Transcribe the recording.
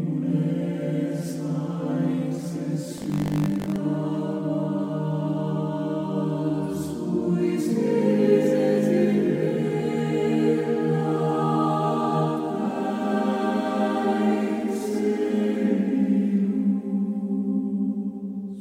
(no speech)